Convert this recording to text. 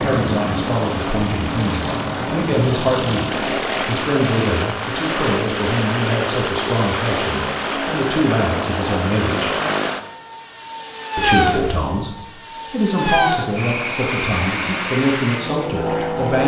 Harry's eyes followed the pointing finger, and again his heart leaped. His friends were there, the two colonels for whom he had such a strong affection, and the two lads of his own age. Cheerful tones. It is impossible at such a time to keep from looking at Sumter, the